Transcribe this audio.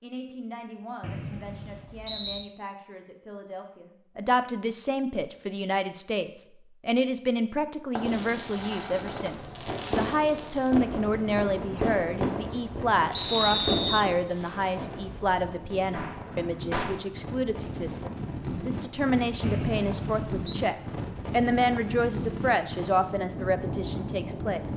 In 1891, the Convention of Piano Manufacturers at Philadelphia adopted this same pitch for the United States, and it has been in practically universal use ever since. The highest tone that can ordinarily be heard is the E-flat, 4 octaves higher than the highest E-flat of the piano. Images which exclude its existence. This determination to pain is forthwith checked, and the man rejoices afresh as often as the repetition takes place.